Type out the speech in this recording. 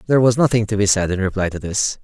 There was nothing to be said in reply to this.